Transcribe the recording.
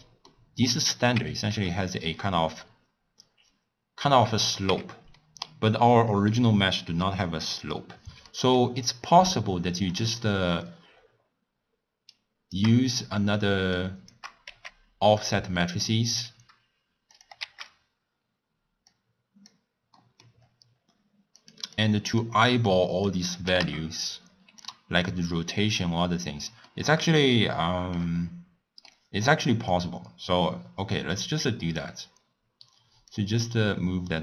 this standard essentially has a kind of a slope, but our original mesh do not have a slope. So it's possible that you just use another offset matrices and to eyeball all these values, like the rotation or other things. It's actually possible. So okay, let's just do that. So just move that